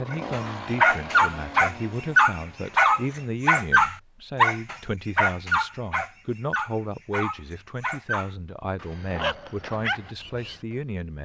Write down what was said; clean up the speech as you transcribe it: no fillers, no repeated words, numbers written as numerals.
Had he gone deeper into the matter he would have found that even the union, say 20,000 strong, could not hold up wages if 20,000 idle men were trying to displace the union men.